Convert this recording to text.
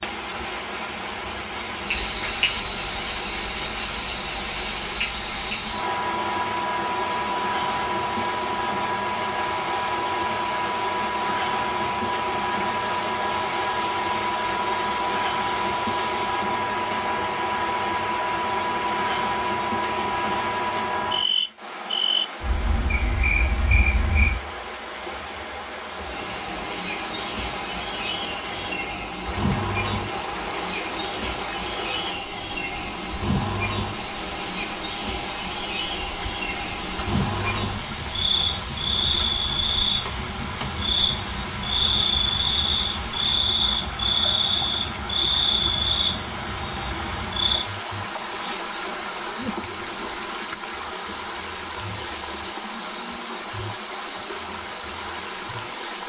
(no speech)